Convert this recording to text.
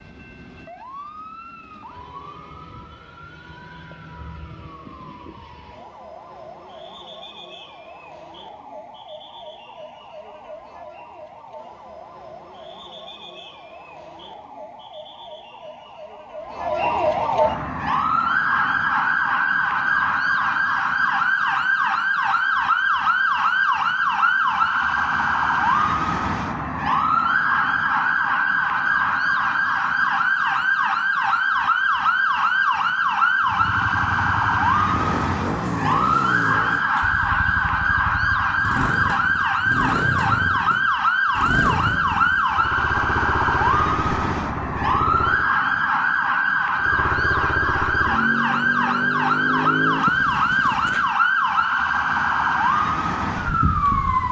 (no speech)